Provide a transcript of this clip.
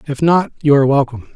If not, you are welcome.